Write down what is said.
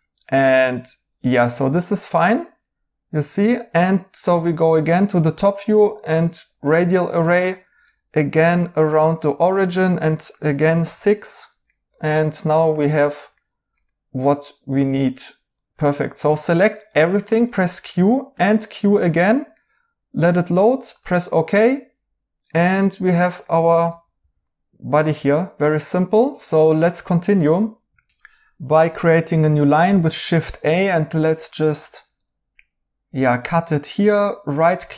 And yeah, so this is fine, you see. And so we go again to the top view and radial array, again around the origin, and again 6. And now we have what we need. Perfect. So select everything, press Q and Q again, let it load, press OK. And we have our body here. Very simple. So let's continue by creating a new line with Shift A, and let's just cut it here, right